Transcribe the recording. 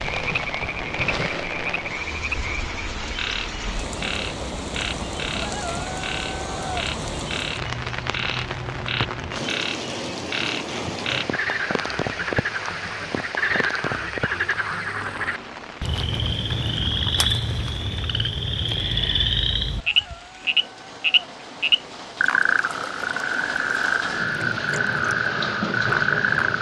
(no speech)